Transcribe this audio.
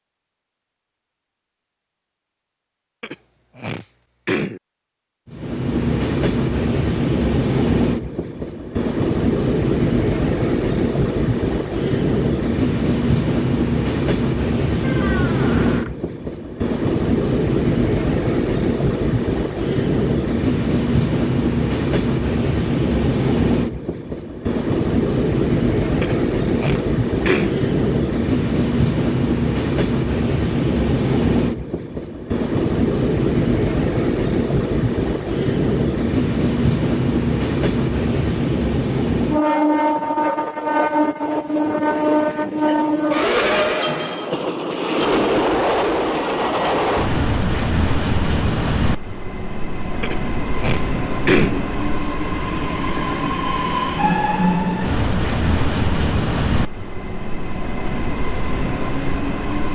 (no speech)